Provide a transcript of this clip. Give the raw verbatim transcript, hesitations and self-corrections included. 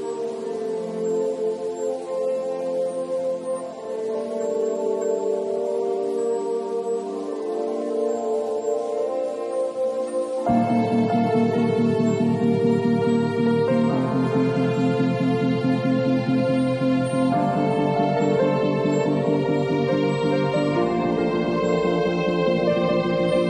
(no speech)